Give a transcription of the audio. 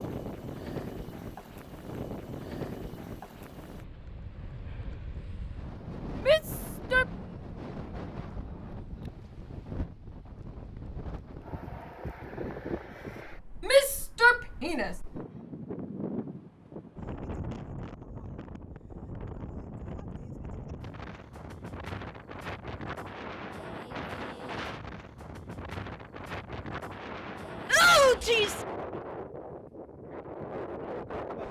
Mr. Penis. Oh, jeez.